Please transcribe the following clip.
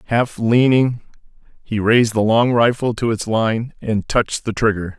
Half leaning, he raised the long rifle to its line and touched the trigger.